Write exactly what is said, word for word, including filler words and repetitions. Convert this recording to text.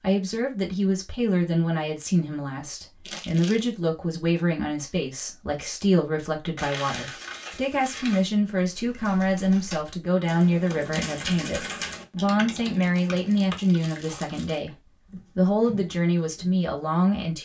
I observed that he was paler than when I had seen him last, and the rigid look was wavering on his face, like steel reflected by water. Dick asked permission for his two comrades and himself to go down near the river and obtained it. Vaughan Saint Mary late in the afternoon of the second day. The whole of the journey was to me a long and